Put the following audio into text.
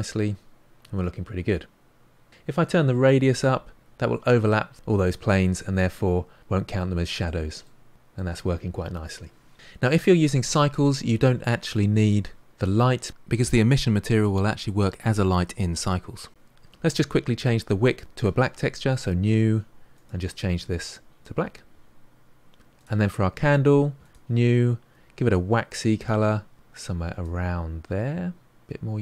nicely, and we're looking pretty good. If I turn the radius up, that will overlap all those planes and therefore won't count them as shadows, and that's working quite nicely. Now if you're using cycles, you don't actually need the light because the emission material will actually work as a light in cycles. Let's just quickly change the wick to a black texture, so new, and just change this to black. And then for our candle, new, give it a waxy colour somewhere around there, a bit more